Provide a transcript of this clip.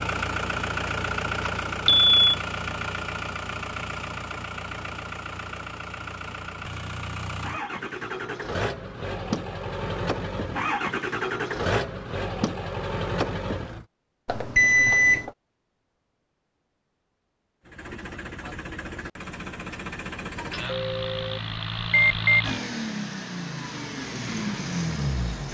(no speech)